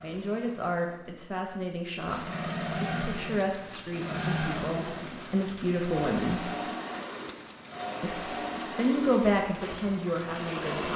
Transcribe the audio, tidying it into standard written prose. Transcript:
I enjoyed its art, its fascinating shops, its picturesque streets and people, and its beautiful women. Then you go back and pretend you are having a good time.